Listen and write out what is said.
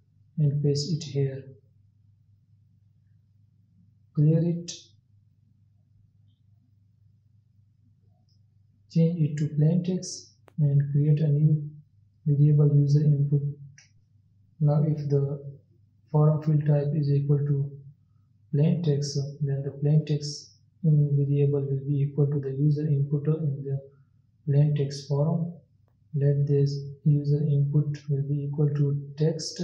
and paste it here. Clear it. Change it to plain text and create a new variable user input. Now if the form field type is equal to plain text, then the plain text variable will be equal to the user input in the plain text form. Let this user input will be equal to text